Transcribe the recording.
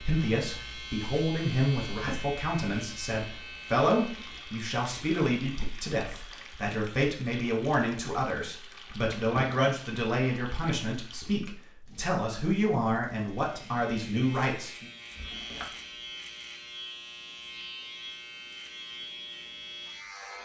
Pentheus, beholding him with wrathful countenance, said, "Fellow, you shall speedily be put to death, that your fate may be a warning to others. But though I grudge the delay of your punishment, speak, tell us who you are, and what are these new rites?"